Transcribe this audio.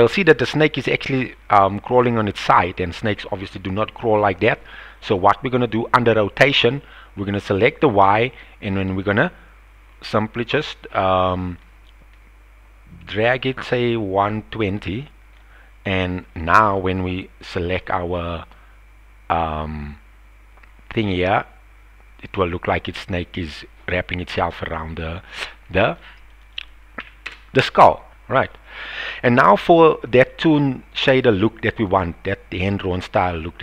You'll see that the snake is actually crawling on its side, and snakes obviously do not crawl like that. So what we're going to do under rotation, we're going to select the Y, and then we're going to simply just drag it, say 120, and now when we select our thing here, it will look like its snake is wrapping itself around the skull, right? And now for that toon shader look that we want, that hand drawn style look